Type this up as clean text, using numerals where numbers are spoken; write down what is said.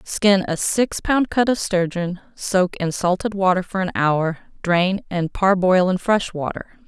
Skin a 6-pound cut of sturgeon, soak in salted water for an hour, drain, and parboil in fresh water.